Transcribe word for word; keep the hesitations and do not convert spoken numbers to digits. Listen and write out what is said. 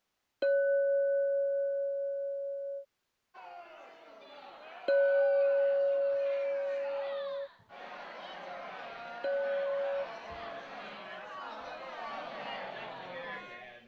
(no speech)